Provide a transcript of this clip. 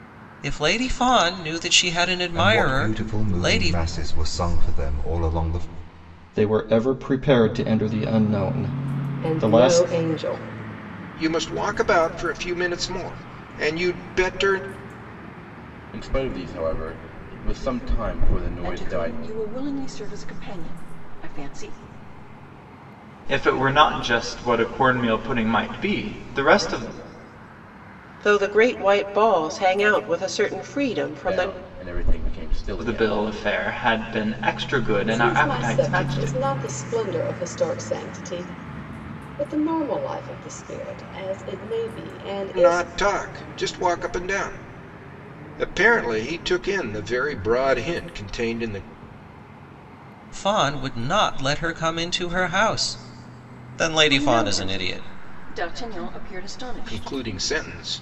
If Lady Fawn knew that she had an admirer, and what beautiful moving masses were sung for them all along the... They were ever prepared to enter the unknown. And the last angel. You must walk about for a few minutes more, and you'd better... In spite of these, however, it was some time before the noise died. You will willingly serve as a companion, I fancy. If it were not just what a cornmeal pudding might be, the rest of them... Though the great white balls hang out with a certain freedom from the... And everything became still again. The bill of fare had been extra good, and our appetites is not the splendor of historic sanctity, but the normal life of the spirit, as it may be, and is... Not talk, just walk up and down. Apparently, he took in the very broad hint contained in the... Fawn would not let her come into her house. Then Lady Fawn is an idiot. D'Artagnan appeared astonished. Concluding sentence.